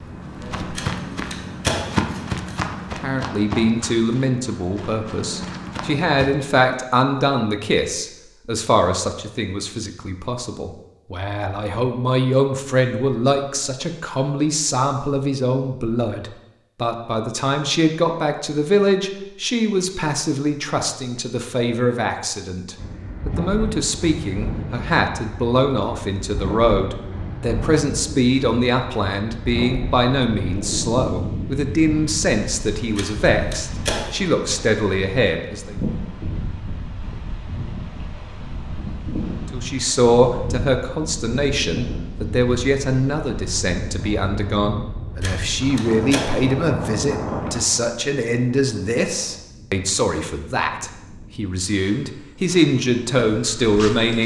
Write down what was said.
Apparently been to lamentable purpose. She had, in fact, undone the kiss, as far as such a thing was physically possible. Well, I hope my young friend will like such a comely sample of his own blood. But by the time she had got back to the village, she was passively trusting to the favour of accident. At the moment of speaking, her hat had blown off into the road, their present speed on the upland being by no means slow. With a dim sense that he was vexed, she looked steadily ahead till she saw, to her consternation, that there was yet another descent to be undergone. And if she really paid him a visit to such an end as this? "I'm sorry for that," he resumed, his injured tone still remaining